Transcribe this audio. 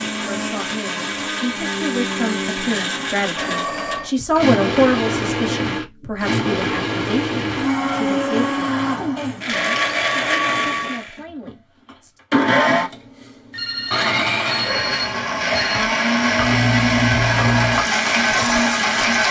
for a small hand, he picked her with some appearance of gratitude. She saw what a horrible suspicion, perhaps even accusation, she had saved her. More plainly.